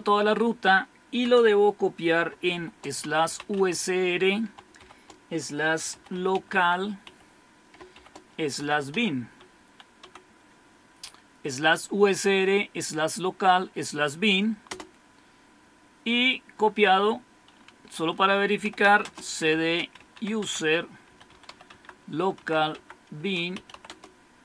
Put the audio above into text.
toda la ruta y lo debo copiar en /usr/local/bin /usr/local/bin y copiado. Solo para verificar, cd user local bin